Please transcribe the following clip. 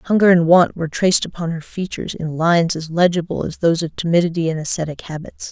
Hunger and want were traced upon her features in lines as legible as those of timidity and ascetic habits.